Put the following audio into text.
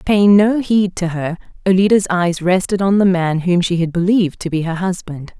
Paying no heed to her, Olita's eyes rested on the man whom she had believed to be her husband.